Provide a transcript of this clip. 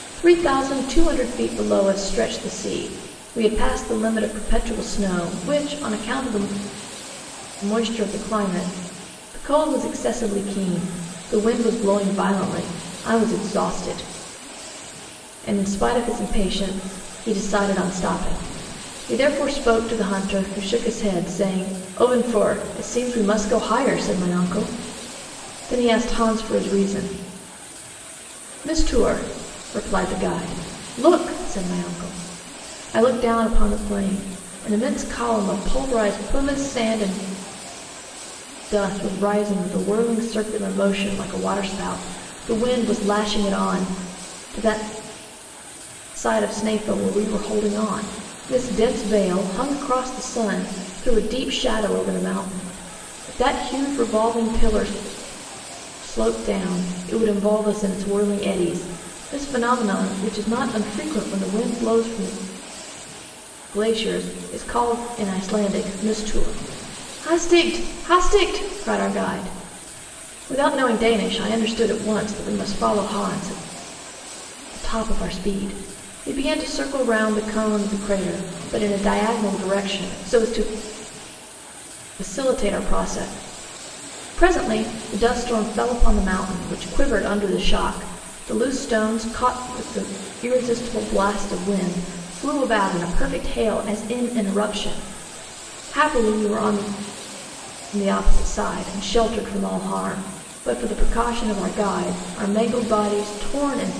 3,200 feet below us stretched the sea. We had passed the limit of perpetual snow, which, on account of the moisture of the climate, the cold was excessively keen. The wind was blowing violently. I was exhausted, and in spite of his impatience, he decided on stopping. He therefore spoke to the hunter, who shook his head, saying, "Ovenfor, it seems we must go higher," said my uncle. Then he asked Hans for his reason. "Mistur," replied the guide. "Look," said my uncle. I looked down upon the plain. An immense column of pulverized pumice, sand, and dust was rising with a whirling circular motion like a waterspout. The wind was lashing it on to that side of Snæfell where we were holding on. This dense veil hung across the sun, threw a deep shadow over the mountain. If that huge revolving pillar sloped down, it would involve us in its whirling eddies. This phenomenon, which is not unfrequent when the wind blows from the glaciers, is called in Icelandic mistur. "Hastigt! Hastigt!" cried our guide. Without knowing Danish, I understood at once that we must follow Hans at the top of our speed. We began to circle round the cone of the crater, but in a diagonal direction, so as to facilitate our process. Presently, the dust storm fell upon the mountain, which quivered under the shock. The loose stones, caught with the irresistible blast of wind, flew about in a perfect hail as in an eruption. Happily, we were on the opposite side and sheltered from all harm. But for the precaution of our guide, our mangled bodies, torn and